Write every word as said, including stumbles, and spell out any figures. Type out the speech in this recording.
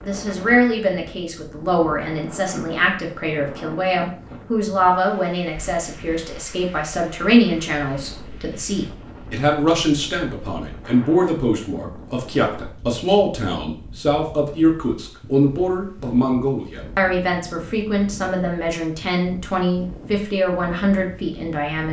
This has rarely been the case with the lower and incessantly active crater of Kilauea, whose lava, when in excess, appears to escape by subterranean channels to the sea. It had a Russian stamp upon it and bore the postmark of Kyakhta, a small town south of Irkutsk on the border of Mongolia. Fire events were frequent, some of them measuring ten, twenty, fifty, or one hundred feet in diameter.